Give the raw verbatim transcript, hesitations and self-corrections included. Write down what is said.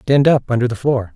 Stand up under the floor.